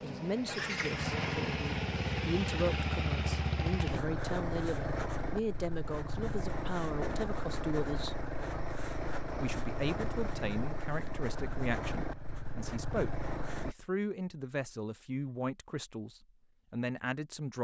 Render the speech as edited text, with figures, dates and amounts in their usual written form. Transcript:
It is men such as this, said the Bee, who interrupt commerce, and injure the very town they live in. Mere demagogues, lovers of power at whatever cost to others. We shall be able to obtain the characteristic reaction. As he spoke, he threw into the vessel a few white crystals, and then added some drops